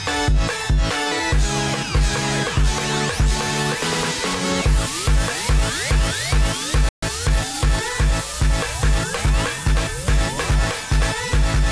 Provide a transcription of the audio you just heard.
(no speech)